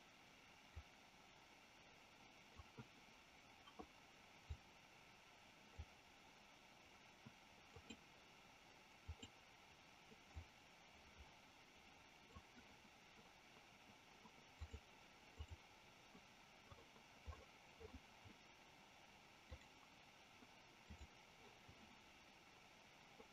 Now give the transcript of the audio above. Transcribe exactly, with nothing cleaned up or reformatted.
(no speech)